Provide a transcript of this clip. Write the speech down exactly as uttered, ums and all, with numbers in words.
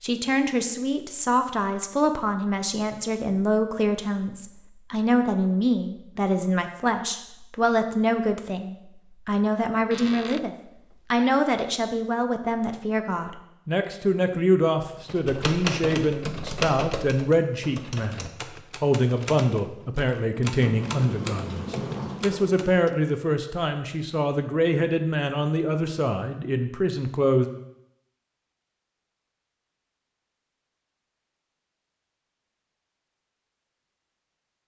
She turned her sweet, soft eyes full upon him as she answered in low, clear tones: "I know that in me, that is, in my flesh, dwelleth no good thing. I know that my Redeemer liveth. I know that it shall be well with them that fear God." Next to Nekhludoff stood a clean-shaven, stout, and red-cheeked man, holding a bundle apparently containing undergarments. This was apparently the first time she saw the grey-headed man on the other side, in prison clothes.